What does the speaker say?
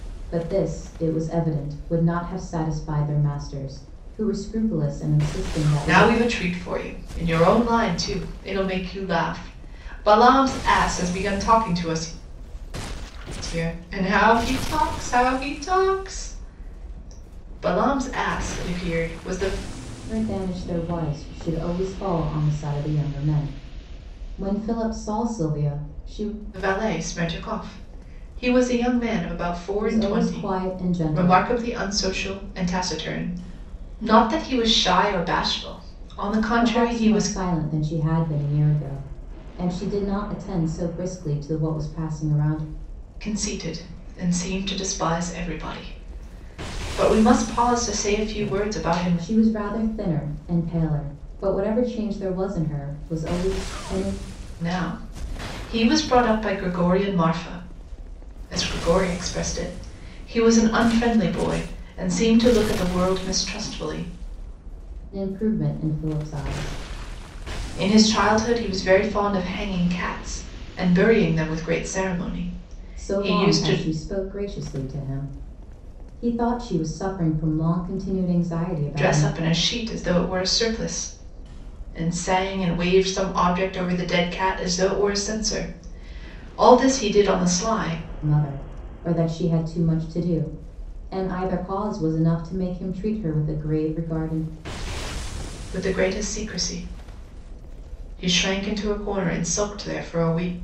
But this, it was evident, would not have satisfied their masters, who were scrupulous and insisting that... Now we've a treat for you, in your own line too. It'll make you laugh. Balaam's ass has begun talking to us here. And how he talks. Balaam's ass, it appeared, was the advantage there was should always fall on the side of the younger men. When Philip saw Sylvia, the valet, Smerdyakov. He was a young man of about 4 and 20, quiet and gentle, remarkably unsocial and taciturn. Not that he was shy or bashful. On the contrary, he was more silent than she had been a year ago, and she did not attend so briskly to what was passing around her. Conceited, and seemed to despise everybody. But we must pause to say a few words about him. She was rather thinner and paler, but whatever change there was in her was always in. Now, he was brought up by Grigory and Marfa. As Grigory expressed it, he was an unfriendly boy and seemed to look at the world mistrustfully. An improvement in Philip's eyes. In his childhood, he was very fond of hanging cats and burying them with great ceremony. So long as she spoke graciously to him. He thought she was suffering from long-continued anxiety about dress up in a sheet as though it were a surplice, and sang and waved some object over the dead cat as though it were a censer. All this he did on the sly. Mother, or that she had too much to do, and either cause was enough to make him treat her with a grave regard and with the greatest secrecy. He shrank into a corner and sulked there for a week.